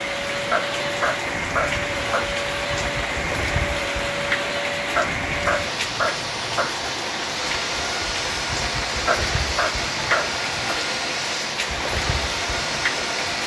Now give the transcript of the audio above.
(no speech)